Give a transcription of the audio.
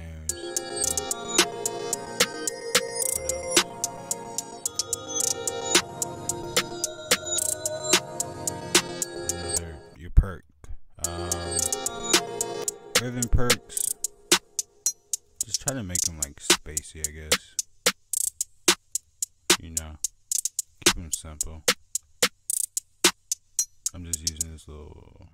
Your perk. Living perks. Just try to make them like spacey, I guess. You know, keep them simple. I'm just using this little